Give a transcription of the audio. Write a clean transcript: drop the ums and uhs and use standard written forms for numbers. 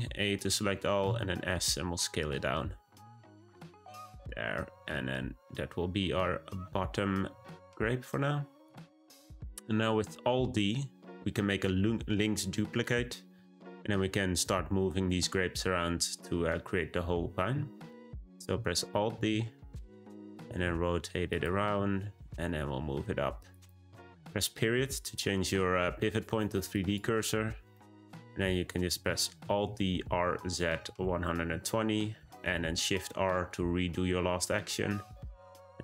A to select all, and then S, and we'll scale it down. There, and then that will be our bottom grape for now. And now with Alt-D, we can make a linked duplicate, and then we can start moving these grapes around to create the whole vine. So press Alt-D, and then rotate it around, and then we'll move it up. Press period to change your pivot point to 3D cursor. And then you can just press Alt-D RZ 120 and then Shift R to redo your last action.